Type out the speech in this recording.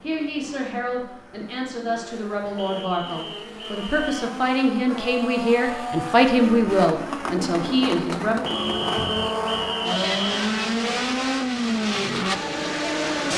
Hear ye, Sir Harold, and answer thus to the rebel Lord Largo. For the purpose of fighting him came we here, and fight him we will, until he and his rebel...